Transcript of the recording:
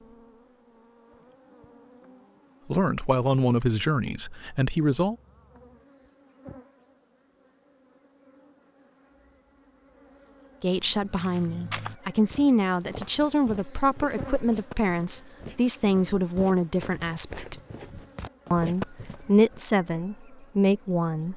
learned while on one of his journeys, and he resolved Gate shut behind me. I can see now that to children with the proper equipment of parents, these things would have worn a different aspect. 1. Knit 7. Make 1.